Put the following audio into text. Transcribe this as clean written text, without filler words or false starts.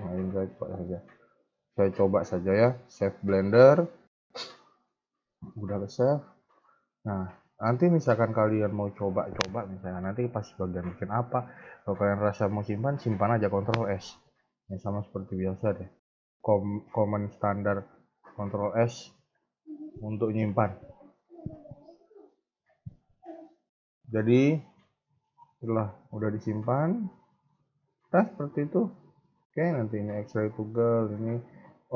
Drag saja. Saya coba saja ya, save Blender. Udah ke save. Nah, nanti misalkan kalian mau coba-coba, misalnya nanti pas bagian bikin apa, kalau kalian rasa mau simpan aja Ctrl S. Ya, sama seperti biasa deh. Command standar Ctrl S untuk nyimpan. Jadi setelah udah disimpan, seperti itu. Oke, nanti ini extrude toggle ini